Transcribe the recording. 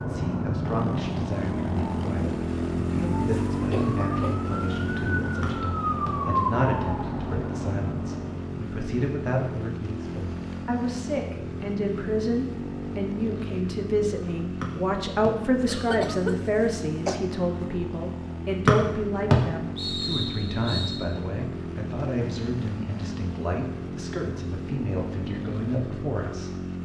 Seeing how strongly she desired me to leave quiet, he that it's my natural inclination to do at such a time, and did not attempt to break the silence. We proceeded without a word being spoken. I was sick and in prison, and you came to visit me. Watch out for the scribes and the Pharisees, he told the people, and don't be like them. 2 or 3 times, by the way, I thought I observed in the indistinct light the skirts of a female figure going up before us.